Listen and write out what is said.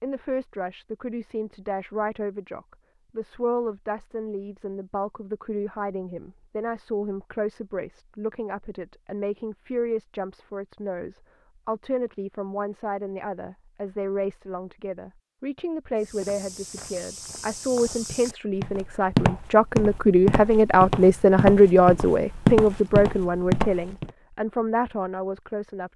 In the first rush, the kudu seemed to dash right over Jock, the swirl of dust and leaves and the bulk of the kudu hiding him. Then I saw him close abreast, looking up at it and making furious jumps for its nose, alternately from one side and the other, as they raced along together. Reaching the place where they had disappeared, I saw with intense relief and excitement Jock and the kudu having it out less than 100 yards away. The ping of the broken one were telling, and from that on I was close enough